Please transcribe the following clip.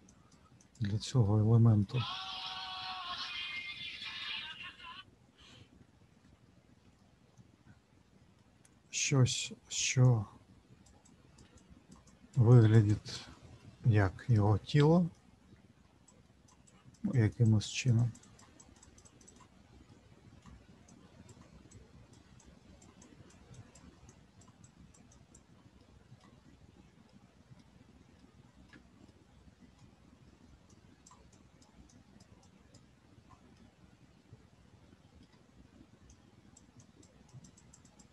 для цього елементу. Щось, що виглядить як його тіло, якимось чином.